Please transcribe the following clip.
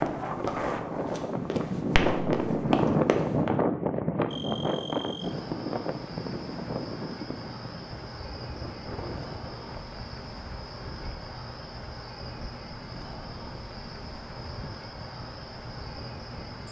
(no speech)